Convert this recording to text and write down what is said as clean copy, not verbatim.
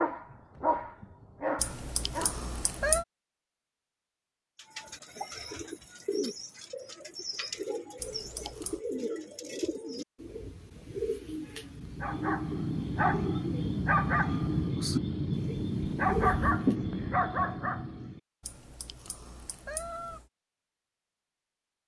(no speech)